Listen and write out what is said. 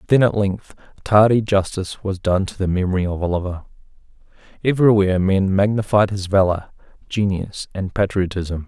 Then at length tardy justice was done to the memory of Oliver. Everywhere men magnified his valour, genius, and patriotism.